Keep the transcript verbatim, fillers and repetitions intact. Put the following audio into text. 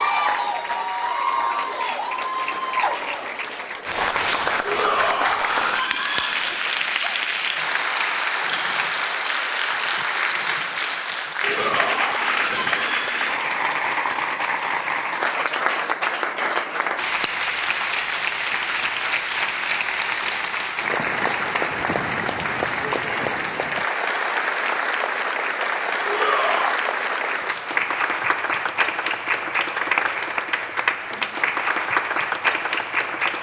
(no speech)